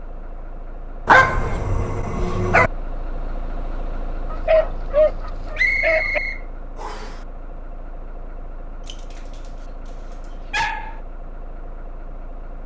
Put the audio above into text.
(no speech)